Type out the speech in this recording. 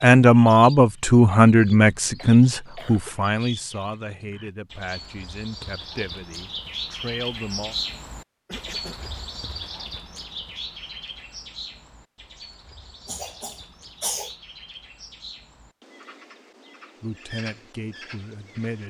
and a mob of 200 Mexicans who finally saw the hated Apaches in captivity trailed them all. Lieutenant Gates admitted